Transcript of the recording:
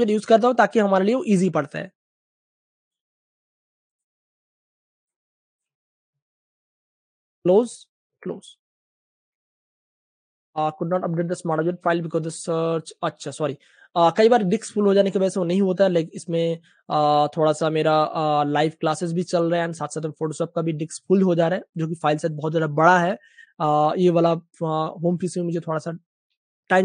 Use करता हूँ ताकि हमारे लिए वो ईज़ी पड़ता है। Close, close. Could not update the smart object file because the search अच्छा सॉरी कई बार डिस्क फुल हो जाने की वजह से वो नहीं होता है, लाइक इसमें थोड़ा-सा मेरा लाइव क्लासेस भी चल रहे हैं एंड साथ-साथ में फ़ोटोशॉप का भी डिस्क फुल हो जा रहा है, जो कि फाइल साइज़ बहुत ज़्यादा बड़ा है। ये वाला होम पीसी में मुझे थोड़ा-सा